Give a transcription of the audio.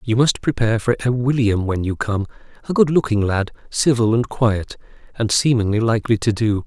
You must prepare for a William when you come, a good-looking lad, civil and quiet, and seemingly likely to do.